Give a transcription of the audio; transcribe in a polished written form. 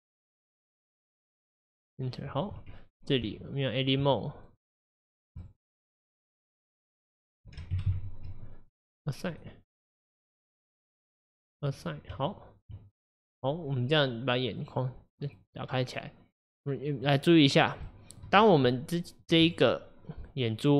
Enter 好，这里我们用 edit mode assign 好，我们这样把眼框打开起来。来注意一下，当我们这一个眼珠